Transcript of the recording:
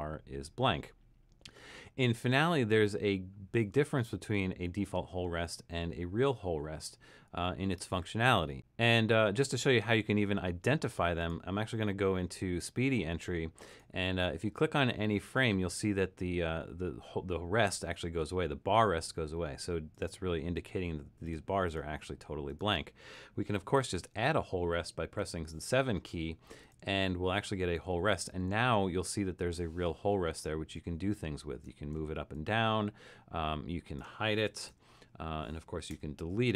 is blank. In Finale, there's a big difference between a default hole rest and a real hole rest in its functionality. And just to show you how you can even identify them, I'm actually going to go into Speedy Entry, and if you click on any frame, you'll see that the rest actually goes away. The bar rest goes away. So that's really indicating that these bars are actually totally blank. We can, of course, just add a hole rest by pressing the 7 key, and we'll actually get a hole rest. And now you'll see that there's a real hole rest there, which you can do things with. You can move it up and down, you can hide it, and of course you can delete it.